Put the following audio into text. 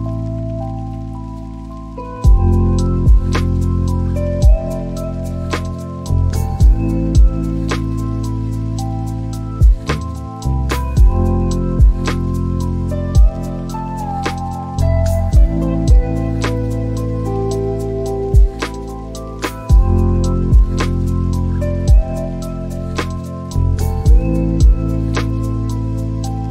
(no speech)